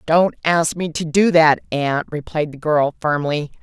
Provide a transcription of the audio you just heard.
"Don't ask me to do that, Aunt," replied the girl firmly.